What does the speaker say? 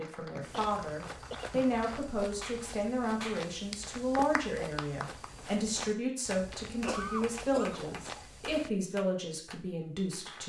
from their father, they now propose to extend their operations to a larger area and distribute soap to contiguous villages, if these villages could be induced to